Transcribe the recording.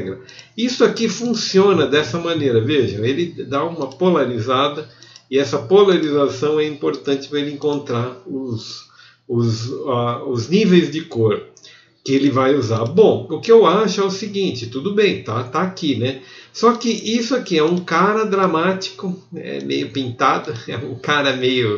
Isso aqui funciona dessa maneira, vejam, ele dá uma polarizada e essa polarização é importante para ele encontrar os níveis de cor que ele vai usar. Bom, o que eu acho é o seguinte, tudo bem, tá aqui, né? Só que isso aqui é um cara dramático, é meio pintado, é um cara meio